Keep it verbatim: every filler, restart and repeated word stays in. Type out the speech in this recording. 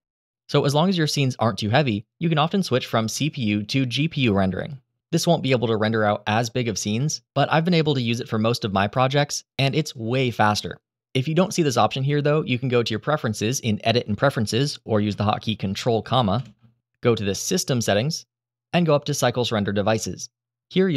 So as long as your scenes aren't too heavy, you can often switch from C P U to G P U rendering. This won't be able to render out as big of scenes, but I've been able to use it for most of my projects, and it's way faster. If you don't see this option here though, you can go to your preferences in Edit and Preferences, or use the hotkey Control, comma, go to the System Settings, and go up to Cycles Render Devices. Here